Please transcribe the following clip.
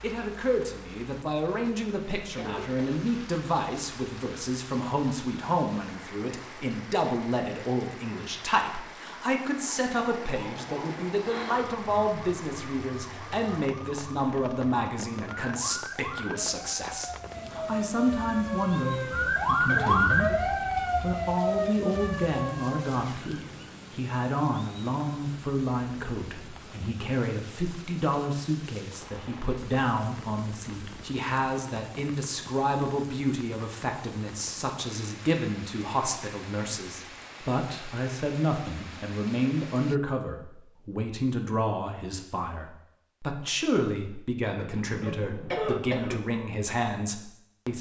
It had occurred to me that by arranging the picture matter in a neat device with verses from Home Sweet Home running through it in double-leaded Old English type, I could set up a page that would be the delight of all business readers and make this number of the magazine a conspicuous success. I sometimes wonder, he continued, where all the old gang are gone to. He had on a long fur-lined coat, and he carried a $50 suitcase that he put down on the seat. He has that indescribable beauty of effectiveness such as is given to hospital nurses. But I said nothing and remained under cover, waiting to draw his fire. "But surely," began the contributor, beginning to wring his hands,